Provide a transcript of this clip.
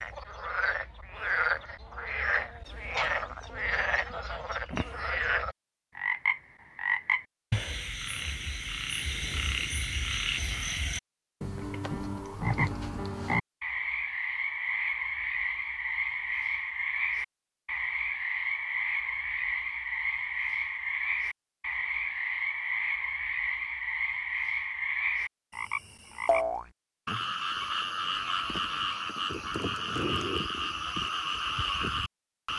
(no speech)